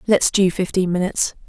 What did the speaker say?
Let's do 15 minutes.